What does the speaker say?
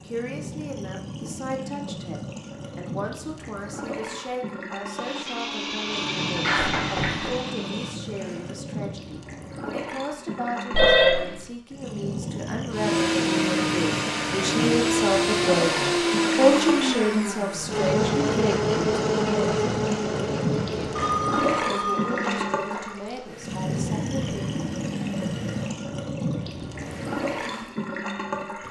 Curiously enough, the sight touched him, and once or twice he was shaken by so sharp and painful events that he thought of his share in this tragedy. He cast about in his mind, seeking a means to unravel the mystery which he himself had woven. Fortune showed itself strangely clever to madness by the subtle